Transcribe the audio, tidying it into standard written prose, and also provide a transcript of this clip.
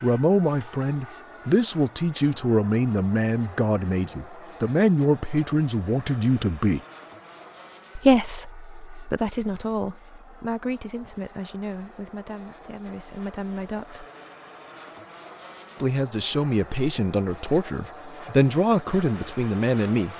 Rameau, my friend, this will teach you to remain the man God made you, the man your patrons wanted you to be. Yes, but that is not all. Marguerite is intimate, as you know, with Madame d'Emeris and Madame Lydotte. He has to show me a patient under torture, then draw a curtain between the man and me,